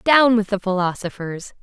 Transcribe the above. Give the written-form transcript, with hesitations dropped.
Down with the philosophers.